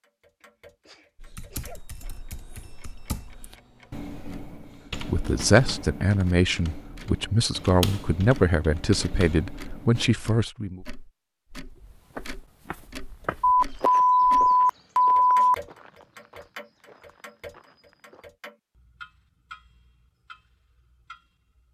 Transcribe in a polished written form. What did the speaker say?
With the zest and animation which Mrs. Garland could never have anticipated when she first removed.